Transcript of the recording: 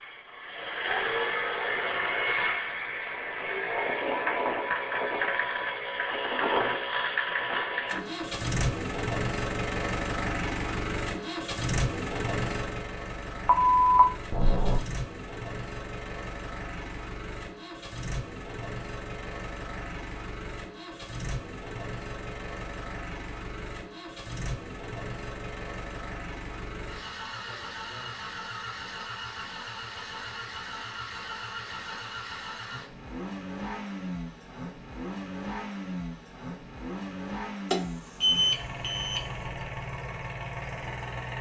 (no speech)